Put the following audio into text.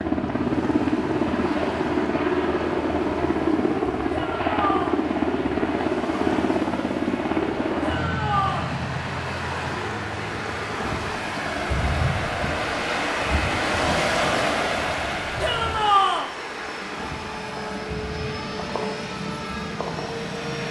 (no speech)